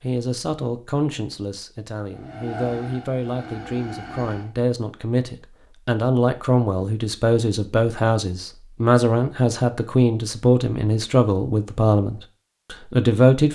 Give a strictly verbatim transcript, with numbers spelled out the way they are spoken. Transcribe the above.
He is a subtle, conscienceless Italian, who, though he very likely dreams of crime, dares not commit it. And unlike Cromwell, who disposes of both houses, Mazarin has had the Queen to support him in his struggle with the Parliament. A devoted